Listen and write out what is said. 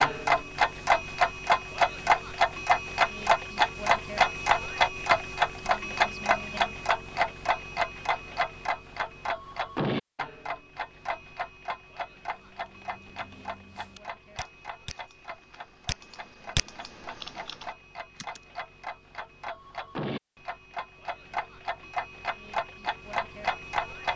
Maybe wonder is moving. Maybe wonder